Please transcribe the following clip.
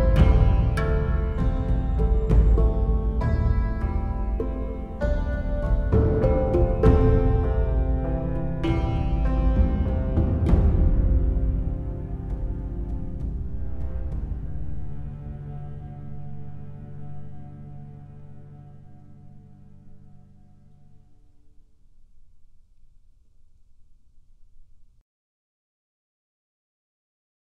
(no speech)